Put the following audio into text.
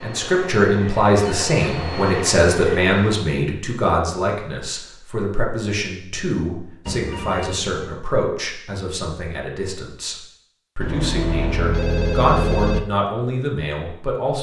And Scripture implies the same when it says that man was made to God's likeness, for the preposition to signifies a certain approach, as of something at a distance. Producing nature, God formed not only the male, but also